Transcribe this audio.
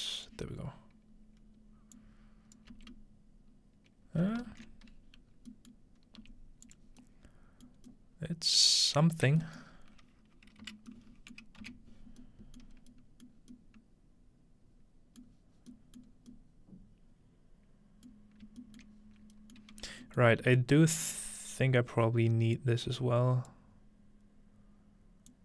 There we go. It's something. Right, I do think I probably need this as well.